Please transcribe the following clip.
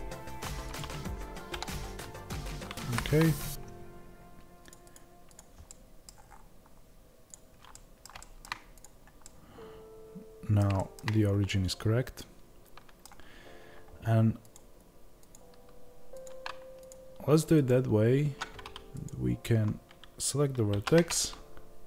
Okay. Now the origin is correct. And let's do it that way. We can select the vertex,